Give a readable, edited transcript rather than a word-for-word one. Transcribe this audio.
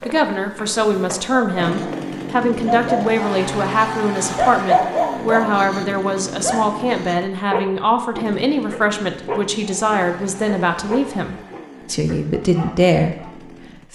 The governor, for so we must term him, having conducted Waverley to a half-ruinous apartment, where, however, there was a small camp-bed, and having offered him any refreshment which he desired, was then about to leave him. To you, but didn't dare.